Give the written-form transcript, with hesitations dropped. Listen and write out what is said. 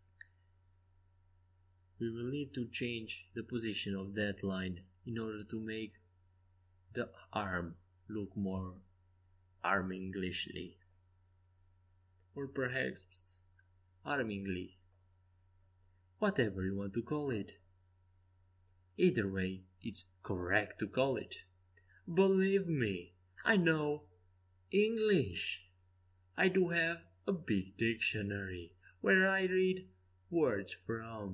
We will need to change the position of that line in order to make the arm look more arm-Englishly, or perhaps armingly, whatever you want to call it. Either way, it's correct to call it. Believe me, I know English. I do have a big dictionary where I read words from.